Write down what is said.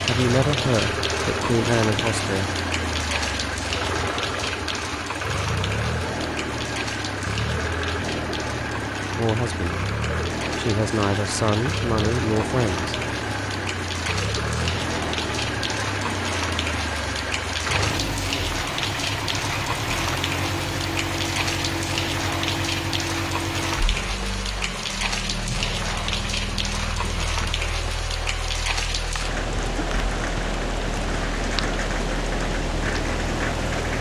Have you never heard that Queen Anne of Austria or husband? She has neither son, money, nor friends.